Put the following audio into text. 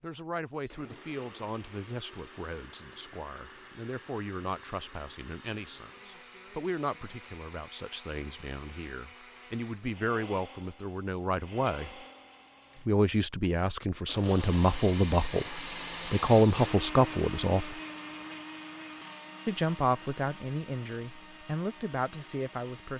There's a right-of-way through the fields onto the Guestwick roads in the squire, and therefore you are not trespassing in any sense. But we are not particular about such things down here, and you would be very welcome if there were no right-of-way. We always used to be asking for someone to muffle the buffle. They call him Huffle Scuffle, it is awful. To jump off without any injury, and looked about to see if I was pursued.